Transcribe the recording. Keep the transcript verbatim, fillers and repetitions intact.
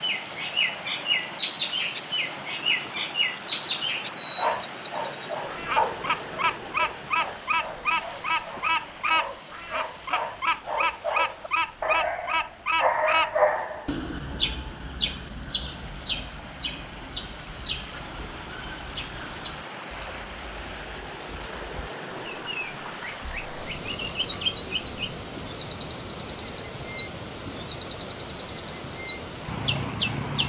(no speech)